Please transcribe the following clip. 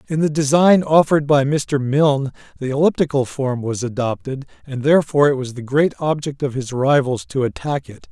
In the design offered by Mr. Milne, the elliptical form was adopted, and therefore it was the great object of his rivals to attack it.